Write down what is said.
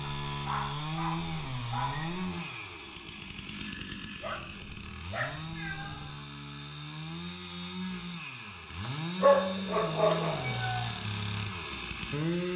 (no speech)